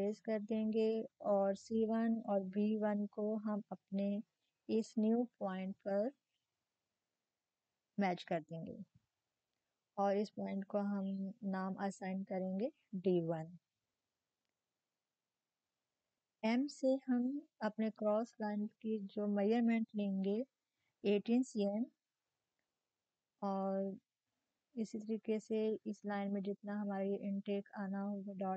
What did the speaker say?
Press कर देंगे और C1 और B1 को हम अपने इस न्यू पॉइंट पर मैच कर देंगे और इस पॉइंट को हम नाम असाइन करेंगे D1। M से हम अपने क्रॉस लाइन की जो मेजरमेंट लेंगे 18 cm और इसी तरीके से इस लाइन में जितना हमारी इनटेक आना होगा